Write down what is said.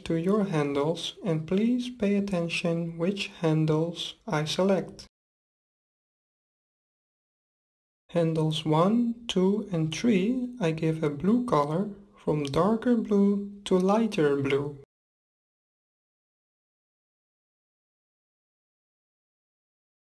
to your handles and please pay attention which handles I select. Handles 1, 2 and 3 I give a blue color from darker blue to lighter blue.